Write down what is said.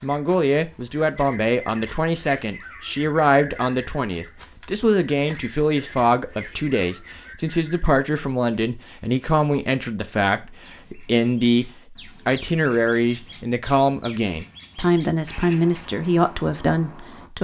Mongolia was due at Bombay on the 22nd. She arrived on the 20th. This was a gain to Phileas Fogg of 2 days since his departure from London, and he calmly entered the fact in the itinerary in the column of gain. Time then as Prime Minister he ought to have done